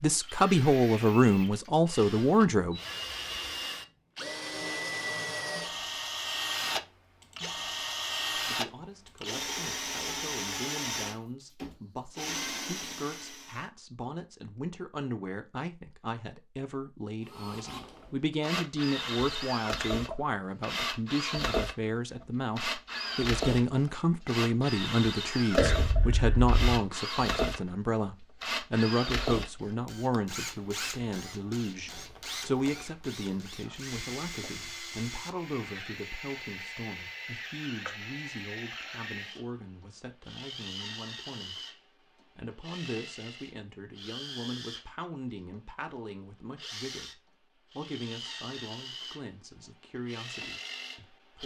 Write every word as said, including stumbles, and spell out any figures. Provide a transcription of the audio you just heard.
This cubbyhole of a room was also the wardrobe. The oddest collection of calico and gingham gowns, bustles, hoop skirts, hats, bonnets, and winter underwear I think I had ever laid eyes on. We began to deem it worthwhile to inquire about the condition of affairs at the mouth. It was getting uncomfortably muddy under the trees, which had not long sufficed as an umbrella, and the rubber coats were not warranted to withstand a deluge. So we accepted the invitation with alacrity, and paddled over through the pelting storm. A huge, wheezy old cabinet organ was set diagonally in one corner, and upon this, as we entered, a young woman was pounding and paddling with much vigor, while giving us sidelong glances of curiosity.